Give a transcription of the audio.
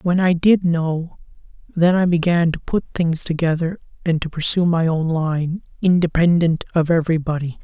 When I did know, then I began to put things together and to pursue my own line, independent of everybody.